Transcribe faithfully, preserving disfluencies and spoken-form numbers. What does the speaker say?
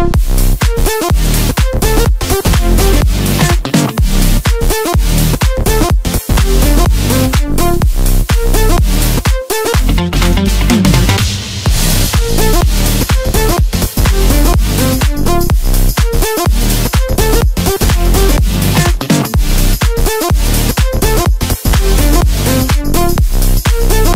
(no speech)